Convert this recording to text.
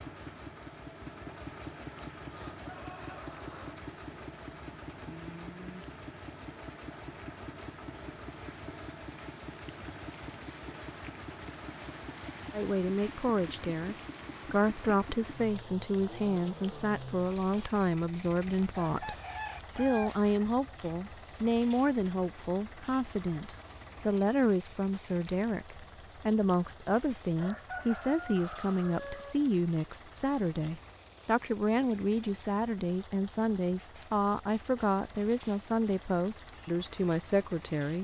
Right way to make porridge, Derek. Garth dropped his face into his hands and sat for a long time absorbed in thought. Still, I am hopeful, nay, more than hopeful, confident. The letter is from Sir Derek, and amongst other things, he says he is coming up to see you next Saturday. Dr. Brand would read you Saturdays and Sundays. Ah, I forgot, there is no Sunday post. Letters to my secretary,